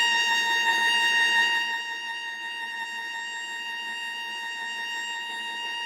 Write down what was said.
(no speech)